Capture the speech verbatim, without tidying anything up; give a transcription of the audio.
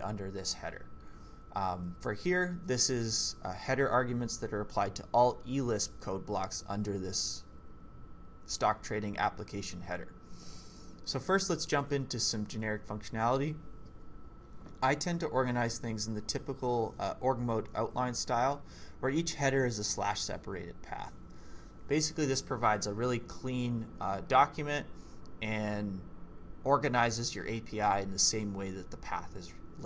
under this header. Um, for here, this is uh, header arguments that are applied to all E Lisp code blocks under this stock trading application header. So first, let's jump into some generic functionality. I tend to organize things in the typical uh, org mode outline style, where each header is a slash separated path. Basically, this provides a really clean uh, document and organizes your A P I in the same way that the path is